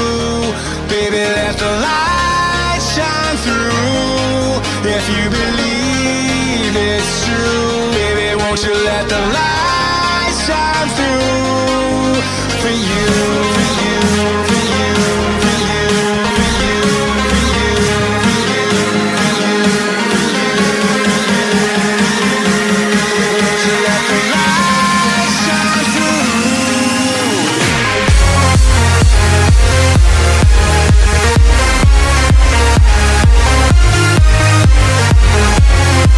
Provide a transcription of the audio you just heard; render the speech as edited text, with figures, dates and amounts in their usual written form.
Baby, let the light shine through. If you believe it's true, baby, won't you let the light shine through for you, for you, for you, for you, for you, for you, for you, for you, won't you let the light shine through.